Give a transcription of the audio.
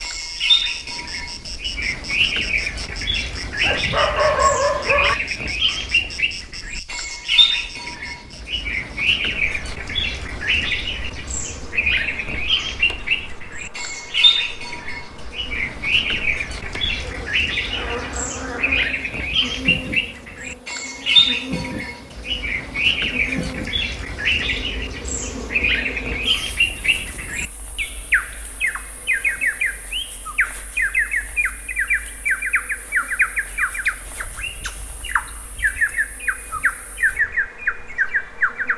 (no speech)